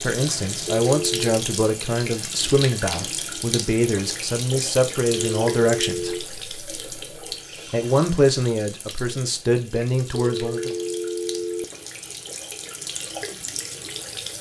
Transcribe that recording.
For instance, I once dreamt about a kind of swimming bath where the bathers suddenly separated in all directions. At one place on the edge, a person stood bending towards one of the